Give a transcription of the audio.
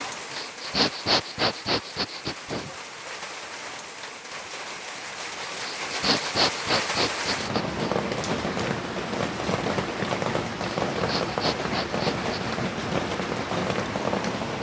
(no speech)